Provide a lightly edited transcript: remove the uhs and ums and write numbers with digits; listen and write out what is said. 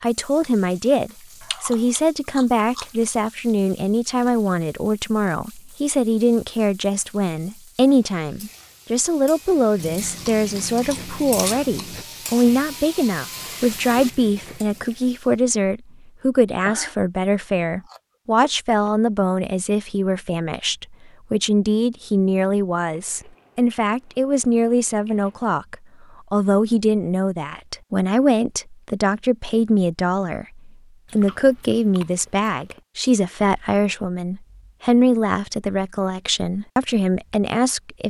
I told him I did. So he said to come back this afternoon anytime I wanted or tomorrow. He said he didn't care just when. Anytime. Just a little below this, there is a sort of pool already. Only not big enough. With dried beef and a cookie for dessert, who could ask for better fare? Watch fell on the bone as if he were famished, which indeed he nearly was. In fact, it was nearly 7 o'clock, although he didn't know that. When I went, the doctor paid me $1, and the cook gave me this bag. She's a fat Irishwoman. Henry laughed at the recollection. After him and asked if